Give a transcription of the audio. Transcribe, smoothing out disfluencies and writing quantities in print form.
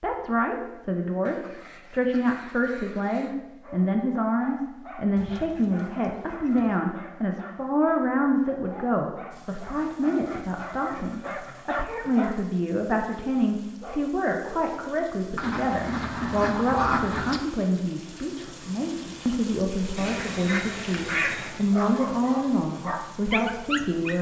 "That's right," said the Dwarf, stretching out first his legs and then his arms, and then shaking his head up and down and as far round as it would go, for 5 minutes without stopping, apparently with the view of ascertaining if he were quite correctly put together, while Gluck was contemplating him in speechless amazement. Into the open park avoiding the trees, and wandered on and on, without thinking where